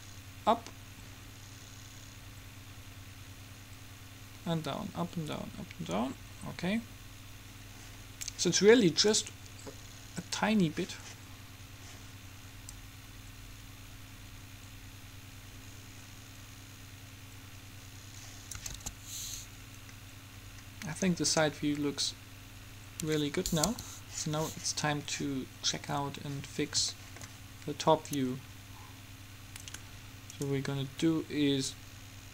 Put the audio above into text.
up and down, up and down, up and down. Okay, so it's really just a tiny bit. I think the side view looks really good now. So now it's time to check out and fix the top view. So what we're gonna do is